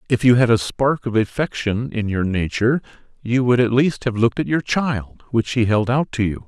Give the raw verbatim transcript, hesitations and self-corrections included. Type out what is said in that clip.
If you had a spark of affection in your nature, you would at least have looked at your child, which she held out to you.